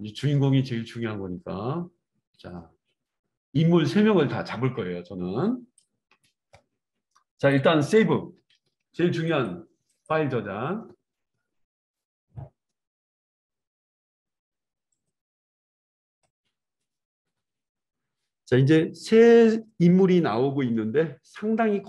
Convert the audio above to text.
주인공이 제일 중요한 거니까. 자, 인물 3명을 다 잡을 거예요, 저는. 자, 일단 세이브. 제일 중요한 파일 저장. 자, 이제 새 인물이 나오고 있는데 상당히